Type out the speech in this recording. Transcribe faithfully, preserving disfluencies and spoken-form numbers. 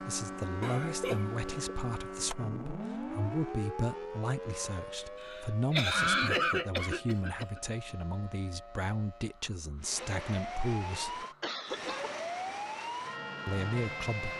This is the lowest and wettest part of the swamp, and would be but lightly searched, for none would suspect that there was a human habitation among these brown ditches and stagnant pools. Only a mere clump of